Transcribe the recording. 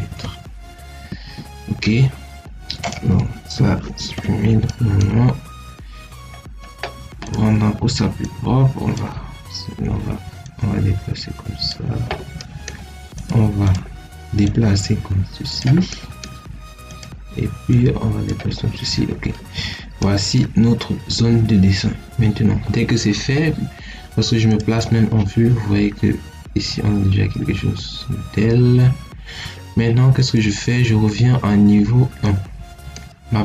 Ok, donc ça supprimer normalement. Pour rendre un peu ça plus propre, on va déplacer comme ça. On va déplacer comme ceci. Et puis on va déplacer comme ceci. Ok, voici notre zone de dessin. Maintenant, dès que c'est fait, parce que je me place même en vue, vous voyez que ici on a déjà quelque chose tel. Maintenant, qu'est-ce que je fais? Je reviens à niveau 1.